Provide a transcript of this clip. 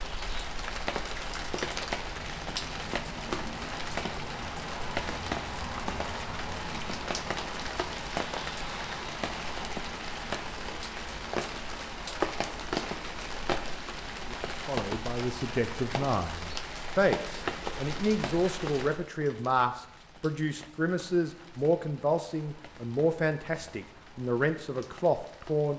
Followed by the subjective mind. Face. An inexhaustible repertory of masks produced grimaces more convulsing and more fantastic than the rents of a cloth torn